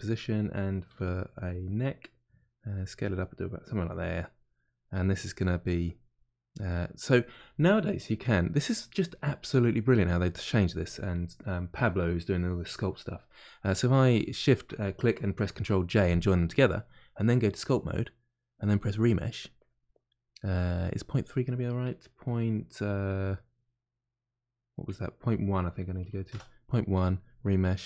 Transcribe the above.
position, and for a neck, scale it up to about something like there. And this is going to be, so nowadays you can, this is just absolutely brilliant how they've changed this, and Pablo is doing all this sculpt stuff. So if I shift click and press Ctrl J and join them together, and then go to sculpt mode, and then press remesh, is 0.3 going to be alright? What was that? 0.1 I think I need to go to. 0.1, remesh.